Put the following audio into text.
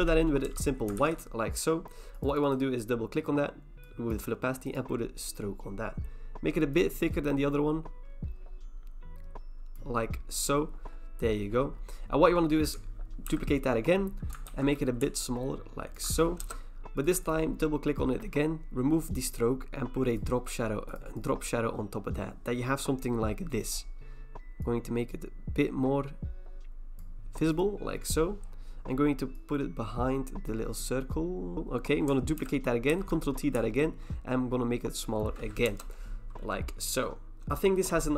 Fill that in with a simple white, like so. And what you want to do is double click on that, with fill opacity, and put a stroke on that. Make it a bit thicker than the other one, like so. There you go. And what you want to do is duplicate that again and make it a bit smaller, like so. But this time double click on it again, remove the stroke, and put a drop shadow on top of that. That you have something like this. I'm going to make it a bit more visible, like so. I'm going to put it behind the little circle. Okay, I'm going to duplicate that again, Ctrl T that again, and I'm going to make it smaller again, like so. I think this has a